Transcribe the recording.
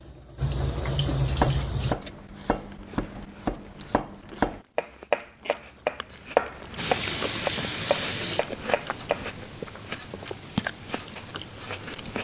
(no speech)